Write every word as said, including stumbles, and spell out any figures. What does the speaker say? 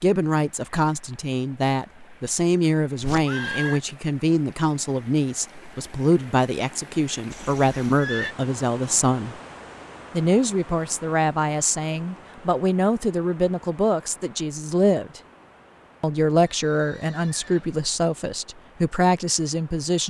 Gibbon writes of Constantine that the same year of his reign in which he convened the Council of Nice was polluted by the execution, or rather murder, of his eldest son. The news reports the rabbi as saying, "But we know through the rabbinical books that Jesus lived." Your lecturer an unscrupulous sophist who practices imposition